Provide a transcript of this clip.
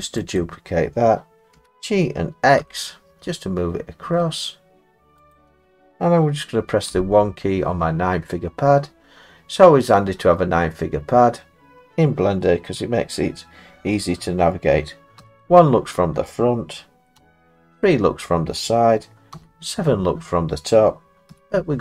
just to duplicate that, G and X just to move it across. And I'm just going to press the 1 key on my 9-figure pad. It's always handy to have a 9-figure pad in Blender because it makes it easy to navigate. 1 looks from the front, 3 looks from the side, 7 looks from the top, but we're